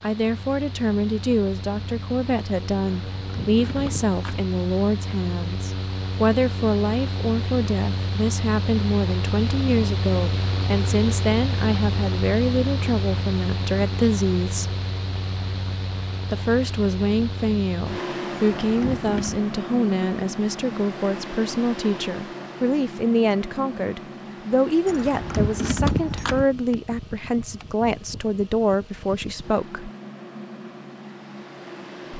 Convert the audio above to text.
I therefore determined to do as Dr. Corbett had done, leave myself in the Lord's hands. Whether for life or for death, this happened more than 20 years ago, and since then I have had very little trouble from that dread disease. The first was Wang Fengyo, who came with us into Honan as Mr. Goforth's personal teacher. Relief in the end conquered, though even yet there was a second hurriedly apprehensive glance toward the door before she spoke.